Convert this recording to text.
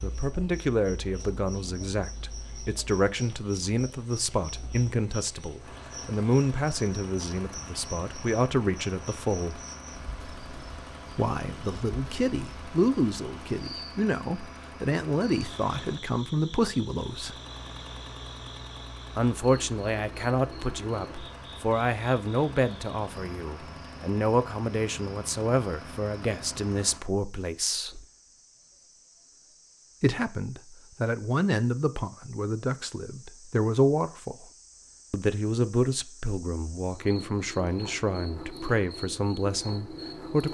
The perpendicularity of the gun was exact, its direction to the zenith of the spot incontestable, and the moon passing to the zenith of the spot, we ought to reach it at the full. Why, the little kitty, Lulu's little kitty, you know, that Aunt Letty thought had come from the Pussy Willows. Unfortunately, I cannot put you up, for I have no bed to offer you, and no accommodation whatsoever for a guest in this poor place. It happened that at one end of the pond where the ducks lived, there was a waterfall. That he was a Buddhist pilgrim walking from shrine to shrine to pray for some blessing or to